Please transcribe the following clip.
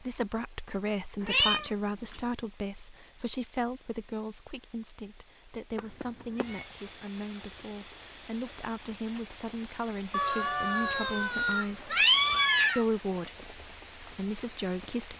This abrupt caress and departure rather startled Bess, for she felt with a girl's quick instinct that there was something in that kiss unknown before, and looked after him with sudden colour in her cheeks and new trouble in her eyes. "Your reward." And Mrs. Joe kissed